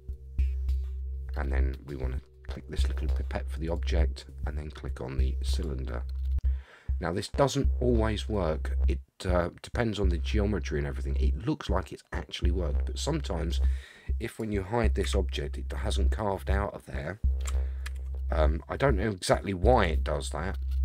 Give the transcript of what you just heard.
And then we want to click this little pipette for the object, and then click on the cylinder. Now this doesn't always work. It depends on the geometry and everything. It looks like it's actually worked, but sometimes if when you hide this object it hasn't carved out of there, I don't know exactly why it does that,